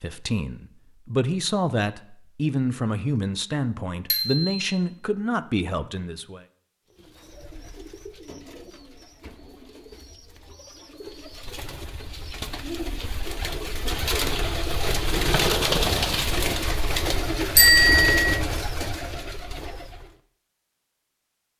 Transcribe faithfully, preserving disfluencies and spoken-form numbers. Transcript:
fifteen. But he saw that, even from a human standpoint, the nation could not be helped in this way.